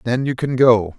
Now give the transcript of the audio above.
Then you can go.